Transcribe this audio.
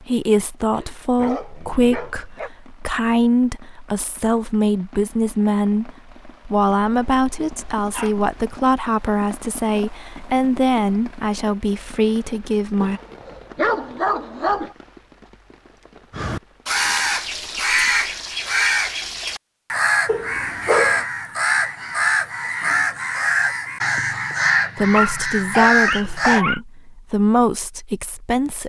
He is thoughtful, quick, kind, a self-made businessman. While I'm about it, I'll see what the clodhopper has to say, and then I shall be free to give my... the most desirable thing, the most expensive